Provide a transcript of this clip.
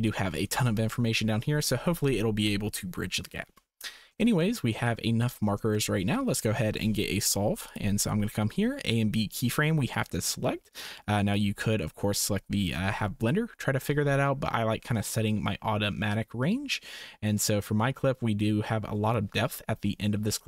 do have a ton of information down here, so hopefully it'll be able to bridge the gap. Anyways, we have enough markers right now. Let's go ahead and get a solve. And so I'm going to come here, A and B keyframe we have to select. Now you could, of course, select the have Blender, try to figure that out, but I like kind of setting my automatic range. And so for my clip, we do have a lot of depth at the end of this clip.